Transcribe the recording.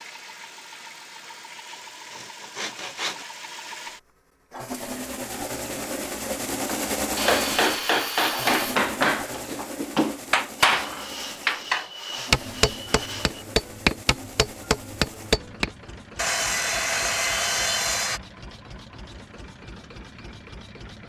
(no speech)